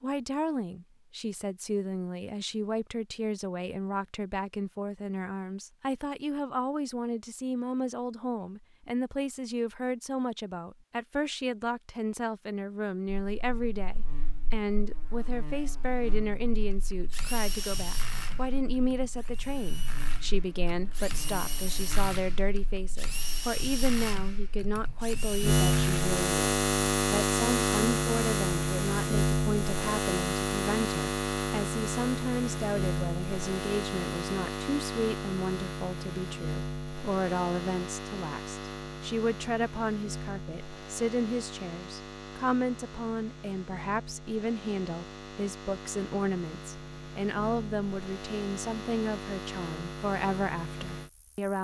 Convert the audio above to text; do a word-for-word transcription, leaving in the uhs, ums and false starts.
"Why, darling," she said soothingly as she wiped her tears away and rocked her back and forth in her arms, "I thought you have always wanted to see Mama's old home and the places you have heard so much about." At first she had locked Henself in her room nearly every day, and, with her face buried in her Indian suit, cried to go back. "Why didn't you meet us at the train?" she began, but stopped as she saw their dirty faces, for even now he could not quite believe that she really did, that some untoward event would not make a point of happening to prevent her, as he sometimes doubted whether his engagement was not too sweet and wonderful to be true, or at all events to last. She would tread upon his carpet, sit in his chairs, comment upon, and perhaps even handle, his books and ornaments, and all of them would retain something of her charm forever after. Around